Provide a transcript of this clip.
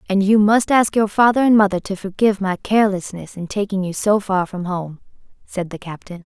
and you must ask your father and mother to forgive my carelessness in taking you so far from home," said the captain.